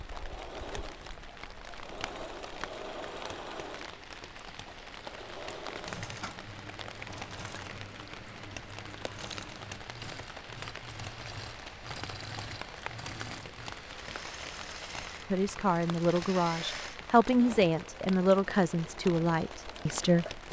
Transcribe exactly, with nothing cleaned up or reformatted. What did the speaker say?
Put his car in the little garage, helping his aunt and the little cousins to alight. Easter